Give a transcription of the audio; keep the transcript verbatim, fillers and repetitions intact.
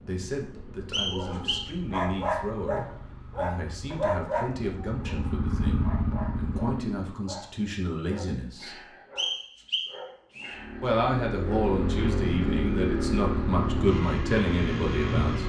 They said that I was an extremely neat thrower, and I seemed to have plenty of gumption for the thing, and quite enough constitutional laziness. Well, I had a haul on Tuesday evening that it's not much good my telling anybody about.